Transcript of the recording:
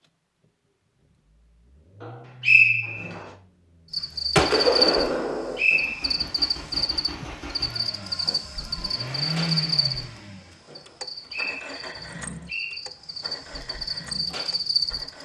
(no speech)